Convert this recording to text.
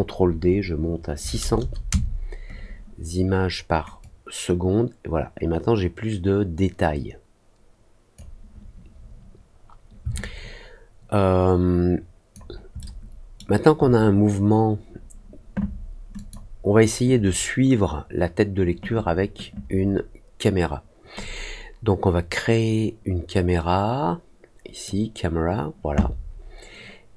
CTRL D, je monte à 600 images par seconde. Et voilà. Et maintenant, j'ai plus de détails. Maintenant qu'on a un mouvement, on va essayer de suivre la tête de lecture avec une caméra. Donc on va créer une caméra, ici, caméra, voilà.